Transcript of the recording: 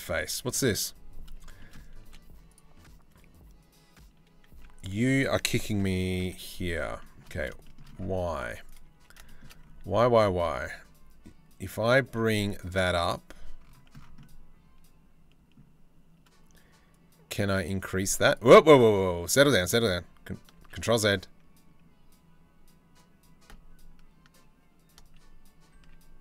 face. What's this? You are kicking me here. Okay, why? Why? If I bring that up, can I increase that? Whoa. Settle down. Control Z.